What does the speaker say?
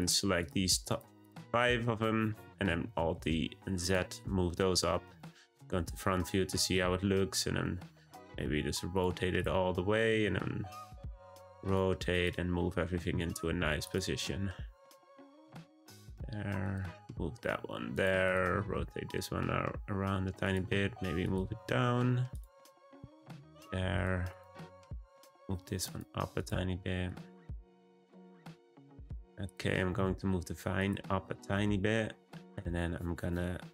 and select these top 5 of them, and then Alt D and Z, move those up. Go into front view to see how it looks, and then maybe just rotate it all the way, and then rotate and move everything into a nice position. There, move that one there, rotate this one around a tiny bit, maybe move it down. There, move this one up a tiny bit. Okay, I'm going to move the vine up a tiny bit, and then I'm gonna